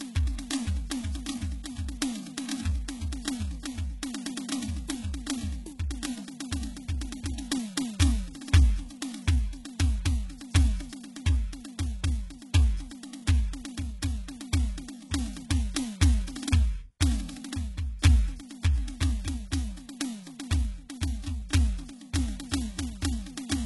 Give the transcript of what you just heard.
(no speech)